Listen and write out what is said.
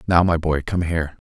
Now my boy, come here.